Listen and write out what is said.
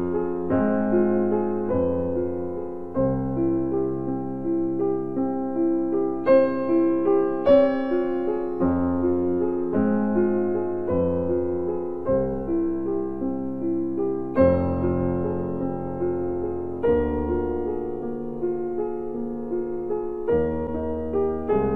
(no speech)